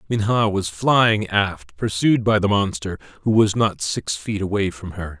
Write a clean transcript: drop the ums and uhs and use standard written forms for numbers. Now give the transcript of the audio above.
Minha was flying aft, pursued by the monster, who was not 6 feet away from her.